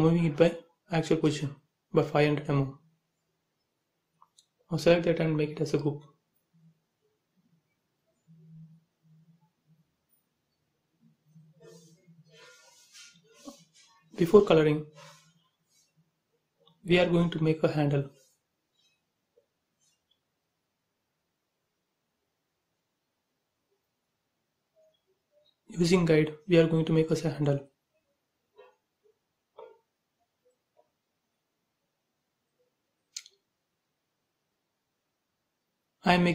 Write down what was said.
moving it by actual position by 500 mm. Now select that and make it as a group. Before coloring, we are going to make a handle. Using guide, we are going to make us a handle. I am making